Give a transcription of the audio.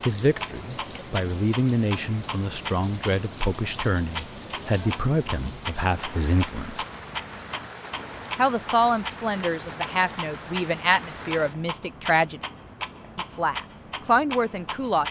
His victory, by relieving the nation from the strong dread of popish tyranny, had deprived him of half his influence. How the solemn splendors of the half-notes weave an atmosphere of mystic tragedy. Flat. Klindworth and Kullak